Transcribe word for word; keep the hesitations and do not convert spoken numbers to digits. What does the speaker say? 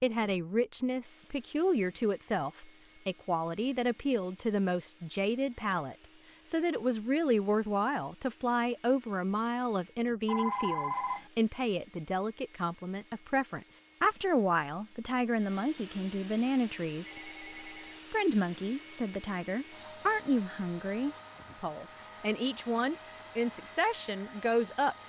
It had a richness peculiar to itself, a quality that appealed to the most jaded palate, so that it was really worth while to fly over a mile of intervening fields and pay it the delicate compliment of preference. After a while, the Tiger and the Monkey came to the banana trees. "Friend Monkey," said the Tiger, "aren't you hungry?" Pole. And each one, in succession, goes up